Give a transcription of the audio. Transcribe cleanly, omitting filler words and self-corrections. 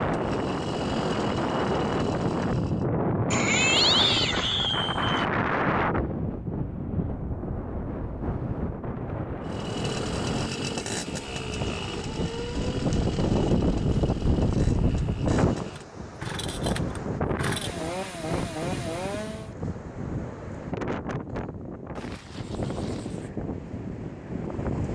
(no speech)